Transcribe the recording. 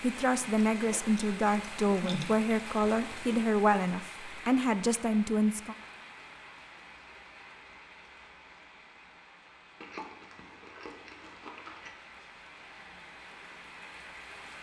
He thrust the negress into a dark doorway where her color hid her well enough, and had just time to ensconce.